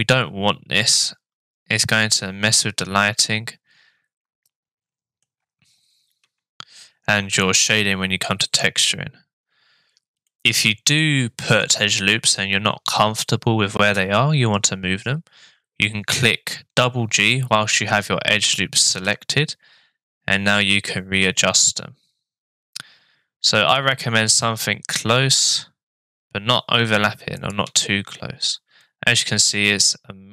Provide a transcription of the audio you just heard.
We don't want this. It's going to mess with the lighting and your shading when you come to texturing. If you do put edge loops and you're not comfortable with where they are, you want to move them, you can click double G whilst you have your edge loops selected, and now you can readjust them. So I recommend something close, but not overlapping or not too close. As you can see, it's